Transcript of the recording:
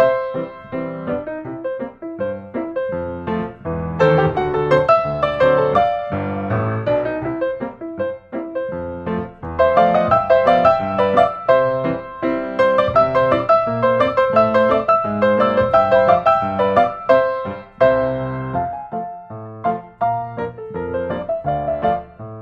(no speech)